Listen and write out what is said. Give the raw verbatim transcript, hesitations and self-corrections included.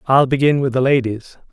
I'll begin with the ladies.